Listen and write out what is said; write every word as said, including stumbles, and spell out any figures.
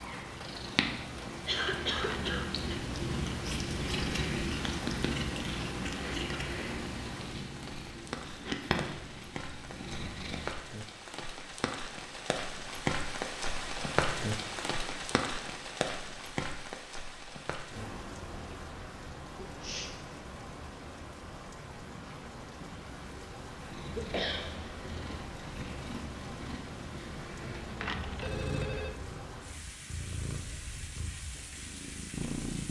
(no speech)